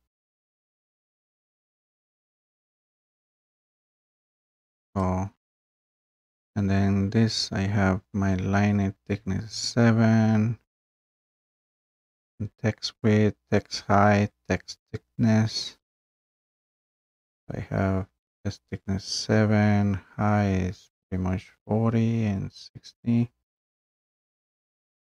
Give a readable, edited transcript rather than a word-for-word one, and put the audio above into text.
Oh, and then this I have my line thickness 7, text width, text height, text thickness. I have text thickness 7, high is pretty much 40 and 60.